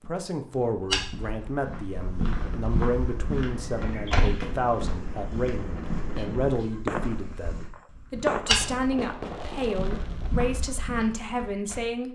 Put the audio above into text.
Pressing forward, Grant met the enemy, numbering between 7,000 and 8,000 at Rayland, and readily defeated them. The doctor, standing up, pale, raised his hand to heaven, saying,